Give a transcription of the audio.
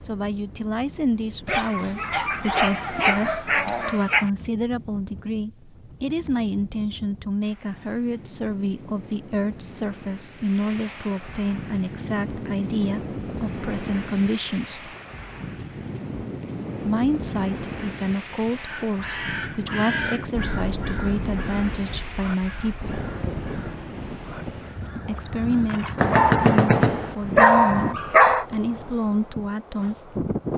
So by utilizing this power, which I possess to a considerable degree, it is my intention to make a hurried survey of the Earth's surface in order to obtain an exact idea of present conditions. Mind sight is an occult force which was exercised to great advantage by my people. Experiments with steam or dynamite and is blown to atoms